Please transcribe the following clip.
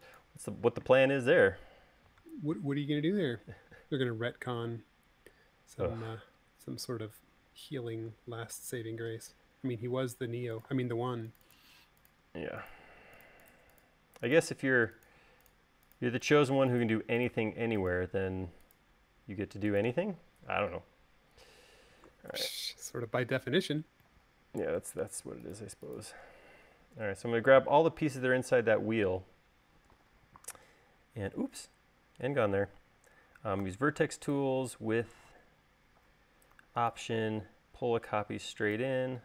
what the plan is there. What are you going to do there? They're going to retcon some sort of healing last saving grace. I mean, he was the Neo. I mean, the one. Yeah. I guess if you're the chosen one who can do anything anywhere, then you get to do anything? I don't know. All right. Sort of by definition. Yeah, that's what it is, I suppose. All right, so I'm going to grab all the pieces that are inside that wheel. And oops, and gone there. Use vertex tools with option, pull a copy straight in.